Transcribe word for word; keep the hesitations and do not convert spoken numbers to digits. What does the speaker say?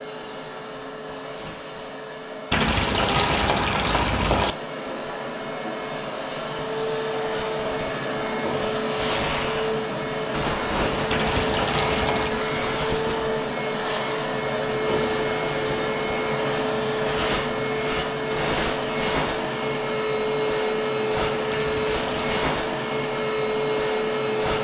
(no speech)